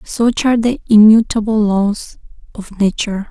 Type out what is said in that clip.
Such are the immutable laws of nature.